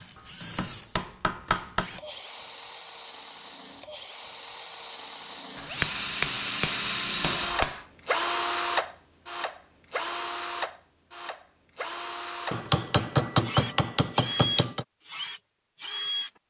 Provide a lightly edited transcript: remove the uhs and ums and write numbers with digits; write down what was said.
(no speech)